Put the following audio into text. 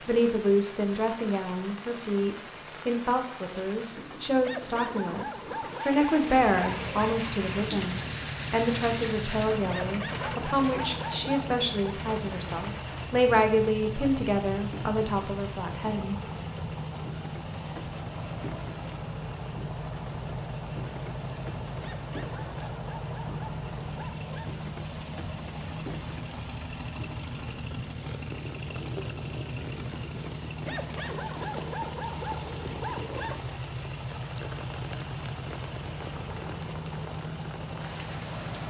Beneath a loose, thin dressing gown, her feet, in felt slippers, showed stockingless. Her neck was bare, almost to the bosom, and the tresses of pale yellow, upon which she especially prided herself, lay raggedly pinned together on the top of her flat head.